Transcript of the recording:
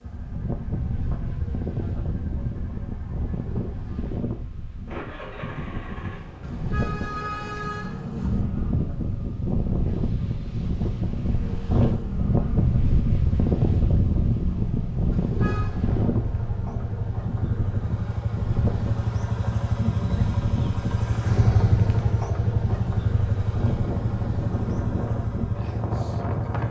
(no speech)